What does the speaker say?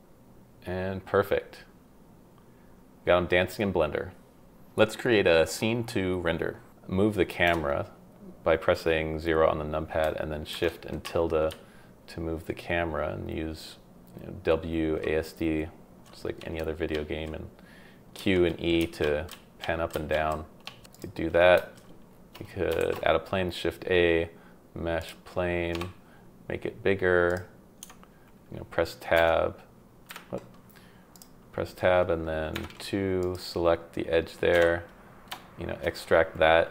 And perfect. Got them dancing in Blender. Let's create a scene to render. Move the camera by pressing 0 on the numpad and then Shift and tilde to move the camera, and use WASD just like any other video game, and Q and E to pan up and down. You could do that. You could add a plane, Shift A, mesh plane, make it bigger, press tab. Press tab and then 2, select the edge there, extract that